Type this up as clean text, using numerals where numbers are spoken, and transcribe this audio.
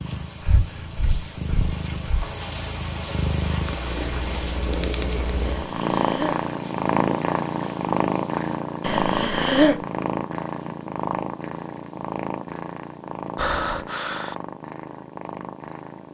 (no speech)